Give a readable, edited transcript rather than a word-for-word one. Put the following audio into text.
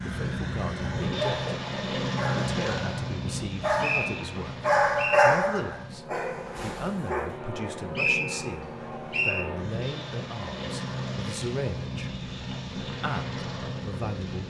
The faithful guardian being dead, the tale had to be received for what it was worth. Nevertheless, the unknown produced a Russian seal bearing the name and arms of the Tsarevich and a valuable